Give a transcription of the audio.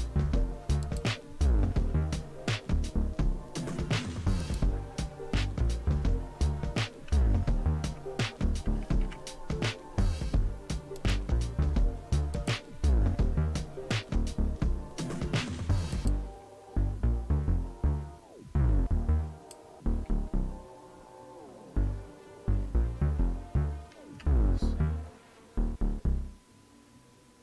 (no speech)